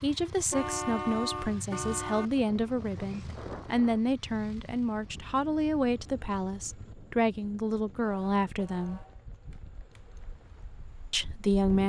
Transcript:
Each of the 6 snub-nosed princesses held the end of a ribbon, and then they turned and marched haughtily away to the palace, dragging the little girl after them. The young man